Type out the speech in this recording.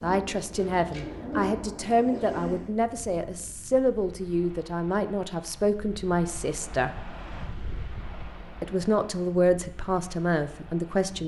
I trust in heaven. I had determined that I would never say a syllable to you that I might not have spoken to my sister. It was not till the words had passed her mouth and the question